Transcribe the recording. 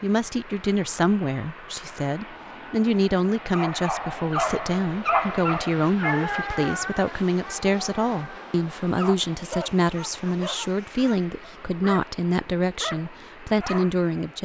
"You must eat your dinner somewhere," she said, "and you need only come in just before we sit down, and go into your own room, if you please, without coming upstairs at all." From allusion to such matters, from an assured feeling that he could not, in that direction, plant an enduring objection.